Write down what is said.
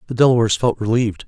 The Delawares felt relieved.